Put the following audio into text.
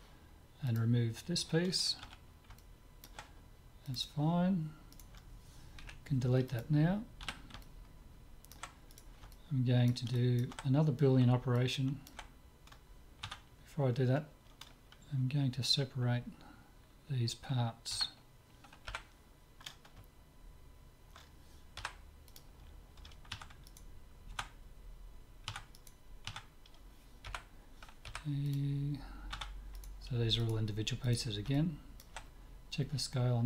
and remove this piece. That's fine. Can delete that now. I'm going to do another Boolean operation. Before I do that, I'm going to separate these parts. So these are all individual pieces again. Check the scale on